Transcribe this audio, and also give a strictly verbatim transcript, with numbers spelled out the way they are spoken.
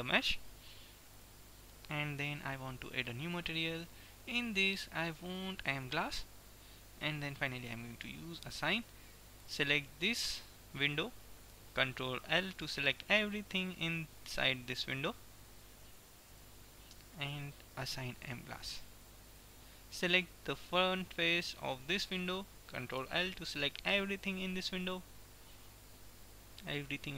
the mesh, and then I want to add a new material. In this I want I am glass, and then finally I am going to use a sign. Select this window, Control L to select everything inside this window, and assign M glass. Select the front face of this window, Control L to select everything in this window, everything